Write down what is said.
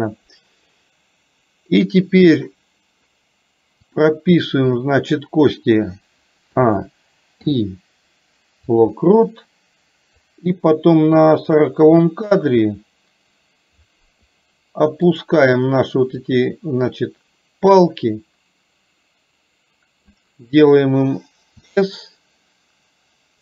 И теперь прописываем, значит, кости А и локрут. И потом на 40-м кадре опускаем наши вот эти, значит, палки. Делаем им S.